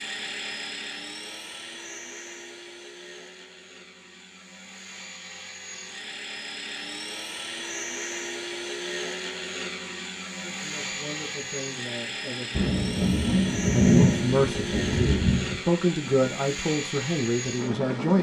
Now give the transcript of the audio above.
And he was merciful too. Spoken to good, I told Sir Henry that it was our joint